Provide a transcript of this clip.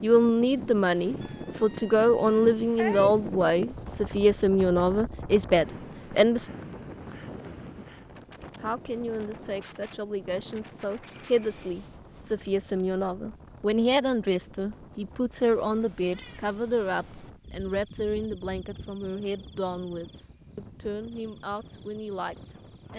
You will need the money, for to go on living in the old way, Sofia Semyonova, is bad. And how can you undertake such obligations so heedlessly, Sofia Semyonova? When he had undressed her, he put her on the bed, covered her up, and wrapped her in the blanket from her head downwards. He could turn him out when he liked,